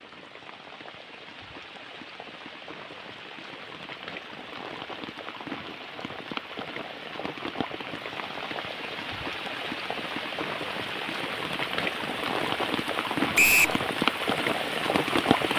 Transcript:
(no speech)